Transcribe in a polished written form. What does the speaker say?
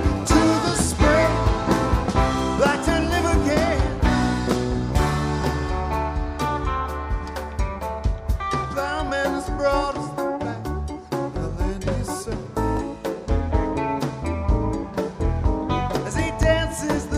(no speech)